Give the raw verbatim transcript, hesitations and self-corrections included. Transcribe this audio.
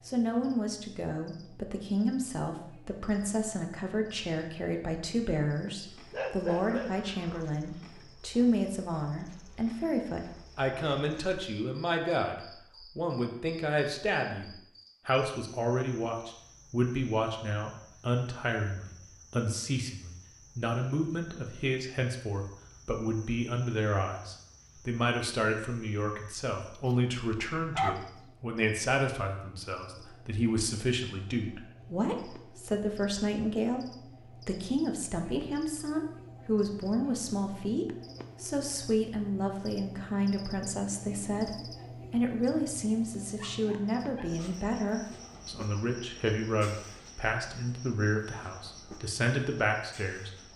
So no one was to go but the king himself, the princess in a covered chair carried by two bearers, the Lord High Chamberlain, two maids of honor, and Fairyfoot. I come and touch you, and my God, one would think I had stabbed you. House was already watched, would be watched now, untiringly, unceasingly, not a movement of his henceforth, but would be under their eyes. They might have started from New York itself, only to return to it when they had satisfied themselves that he was sufficiently duped. What? Said the first nightingale. The king of Stumpingham's son, who was born with small feet? So sweet and lovely and kind a princess, they said, and it really seems as if she would never be any better. So on the rich, heavy rug passed into the rear of the house, descended the back stairs,